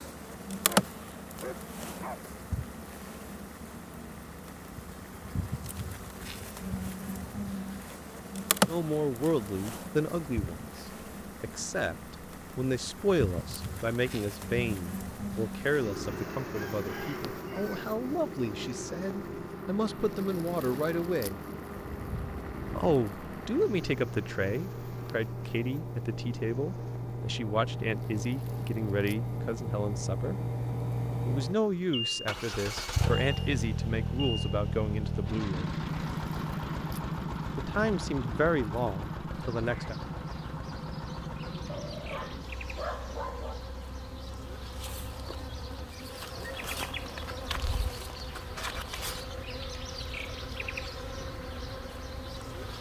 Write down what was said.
No more worldly than ugly ones, except when they spoil us by making us vain or careless of the comfort of other people. Oh, how lovely, she said. I must put them in water right away. Oh, do let me take up the tray, cried Katie at the tea table, as she watched Aunt Izzy getting ready Cousin Helen's supper. It was no use, after this, for Aunt Izzy to make rules about going into the blue room. The time seemed very long till the next hour.